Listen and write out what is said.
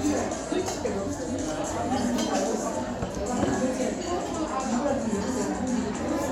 (no speech)